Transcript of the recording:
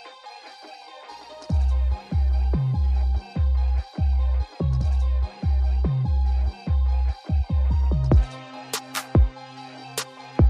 (no speech)